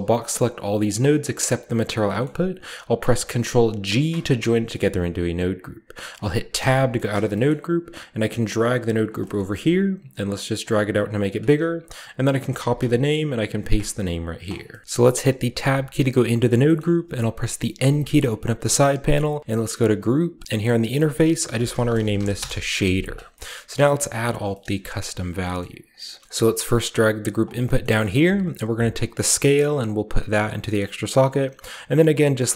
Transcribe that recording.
box select all these nodes except the material output. I'll press Ctrl G to join it together into a node group. I'll hit Tab to go out of the node group, and I can drag the node group over here, and let's just drag it out to make it bigger, and then I can copy the name and I can paste the name right here. So let's hit the Tab key to go into the node group, and I'll press the N key to open up the side panel, and let's go to Group, and here on the interface I just want to rename this to Shader. So now let's add all the custom values. So let's first drag the group input down here, and we're going to take the scale and we'll put that into the extra socket, and then again just